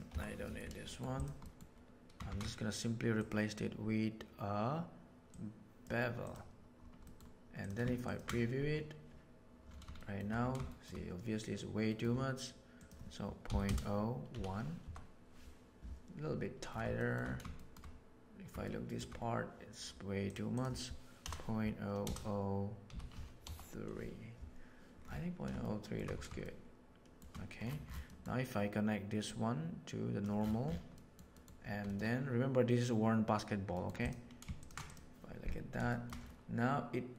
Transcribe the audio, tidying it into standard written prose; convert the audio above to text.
I don't need this one. I'm just gonna simply replace it with a bevel, and then if I preview it right now, see, obviously it's way too much, so 0.01, a little bit tighter. If I look this part, it's way too much. 0.003. I think 0.03 looks good. Okay, now if I connect this one to the normal, and then remember this is a worn basketball, okay? If I look at that, now it